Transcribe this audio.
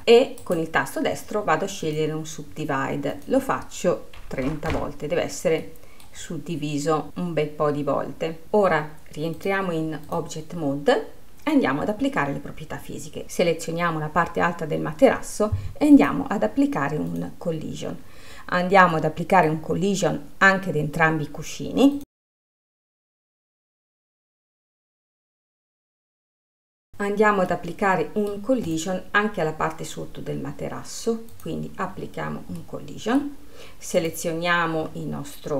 e con il tasto destro vado a scegliere un subdivide, lo faccio 30 volte, deve essere suddiviso un bel po' di volte. Ora rientriamo in Object Mode e andiamo ad applicare le proprietà fisiche. Selezioniamo la parte alta del materasso e andiamo ad applicare un collision. Andiamo ad applicare un collision anche ad entrambi i cuscini. Andiamo ad applicare un collision anche alla parte sotto del materasso, quindi applichiamo un collision. Selezioniamo il nostro